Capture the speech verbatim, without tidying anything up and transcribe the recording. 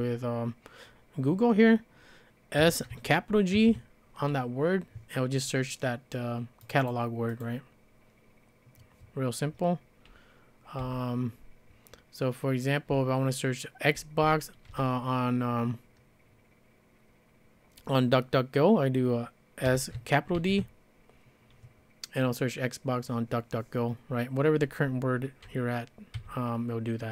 with um, Google here, S capital G on that word, and we'll just search that uh, catalog word, right? Real simple. Um, so for example, if I want to search Xbox uh, on um, on DuckDuckGo, I do a S capital D, and I'll search Xbox on DuckDuckGo, right? Whatever the current word you're at, um, it'll do that.